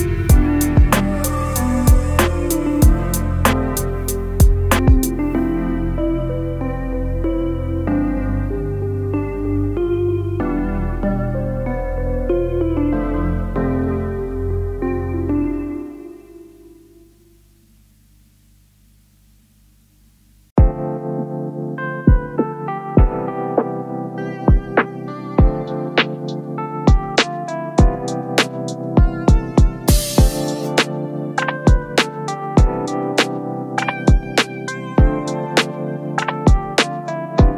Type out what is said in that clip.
(no speech)